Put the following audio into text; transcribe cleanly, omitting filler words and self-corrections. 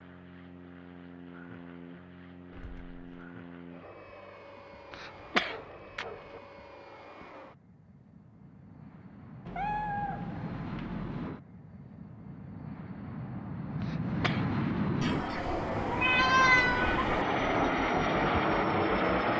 (no speech)